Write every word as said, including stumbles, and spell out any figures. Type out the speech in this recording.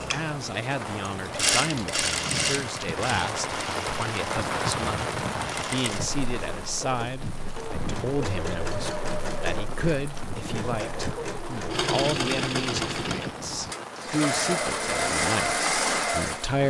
As I had the honor to dine with him on Thursday last, the twentieth of this month, being seated at his side, I told him that, was, that he could, if he liked, meet all the enemies of France, through secret that he might, and retire